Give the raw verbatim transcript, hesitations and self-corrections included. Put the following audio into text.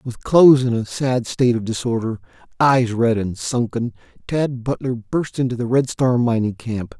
With clothes in a sad state of disorder, eyes red and sunken, Tad Butler burst into the Red Star mining camp.